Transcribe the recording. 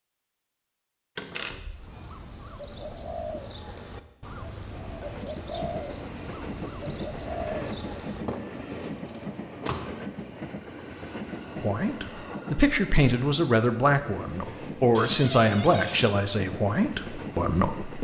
White? The picture painted was a rather black one. Or, since I am black, shall I say white? Or no?